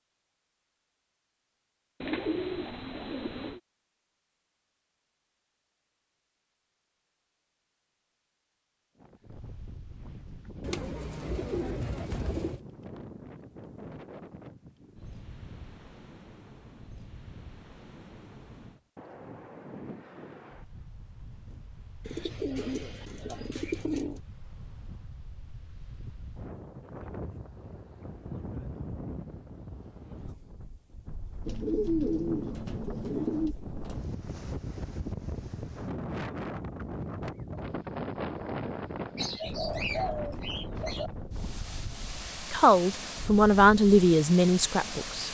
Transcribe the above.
Culled from one of Aunt Olivia's many scrapbooks.